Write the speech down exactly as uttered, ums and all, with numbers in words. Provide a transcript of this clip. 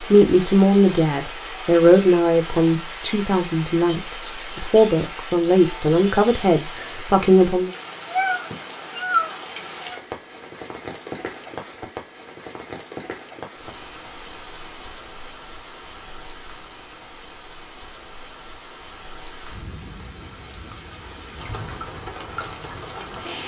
Meet me to mourn the dead. There rode nigh upon two thousand knights, with hauberks unlaced and uncovered heads, bucking upon the